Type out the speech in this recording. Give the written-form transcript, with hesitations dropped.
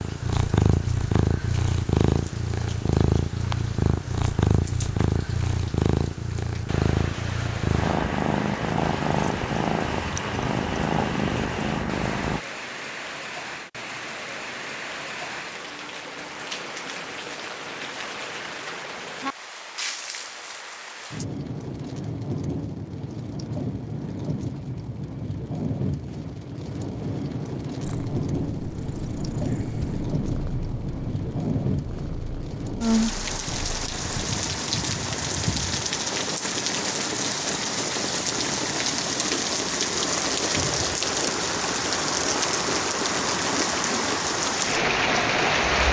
(no speech)